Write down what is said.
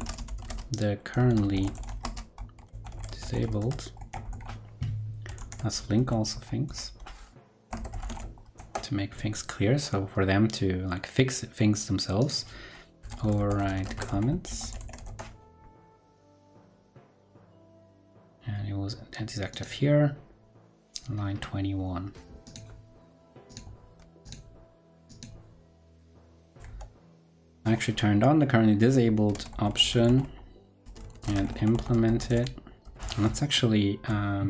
they're currently disabled. Let's link also things to make things clear, so for them to like fix things themselves. Override comments, and it was active here. Line 21. I actually turned on the currently disabled option and implement it. And let's actually